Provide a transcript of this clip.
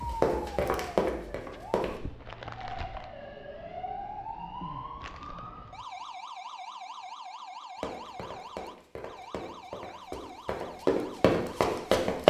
(no speech)